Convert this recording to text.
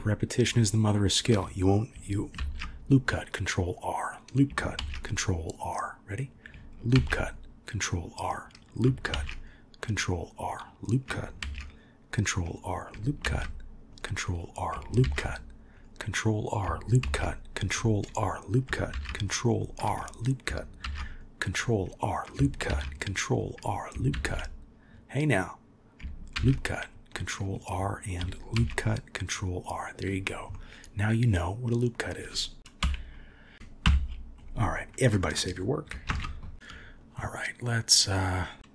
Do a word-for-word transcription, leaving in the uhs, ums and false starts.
Repetition is the mother of skill. You won't, you, loop cut, control R, loop cut, control R. Ready? Loop cut, control R, loop cut, control R, loop cut, control R, loop cut, control R, loop cut, control R, loop cut, control R, loop cut, control R, loop cut, control R, loop cut, control R, loop cut. Hey now, loop cut, control R, and loop cut, control R. There you go. Now you know what a loop cut is. All right, everybody save your work. All right, let's uh,